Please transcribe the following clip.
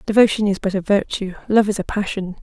Devotion is but a virtue, love is a passion.